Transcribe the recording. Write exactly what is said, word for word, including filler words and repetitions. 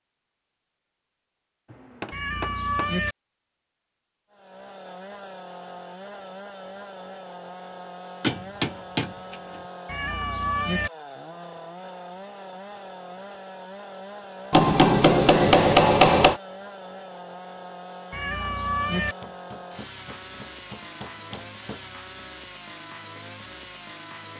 You